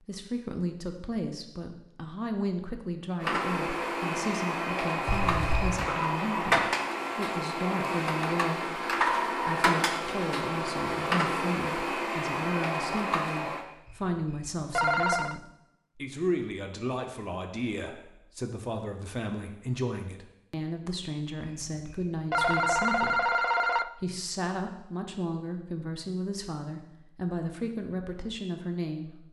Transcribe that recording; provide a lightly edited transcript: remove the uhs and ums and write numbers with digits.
This frequently took place, but a high wind quickly dried it up, and Susan became far in place of her. It was dark in the world. I felt cold also and unafraid, as I lay on the snow again, finding myself so desolate. It's really a delightful idea, said the father of the family, enjoying it. And of the stranger, and said good night, sweet Cynthia. He sat up much longer, conversing with his father, and by the frequent repetition of her name,